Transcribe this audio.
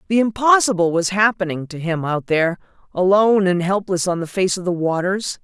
The impossible was happening to him out there, alone and helpless on the face of the waters.